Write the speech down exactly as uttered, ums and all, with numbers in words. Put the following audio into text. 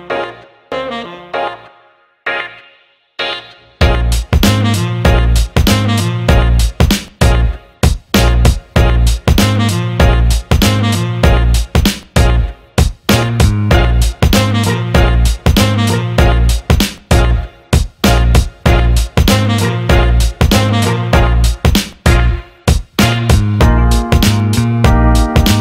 (no speech)